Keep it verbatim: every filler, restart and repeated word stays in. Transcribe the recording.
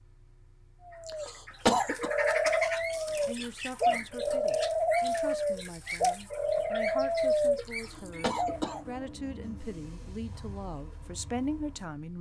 And your sufferings were pity. And trust me, my friend, in a heart so sensible as hers, gratitude and pity lead to love. For spending her time in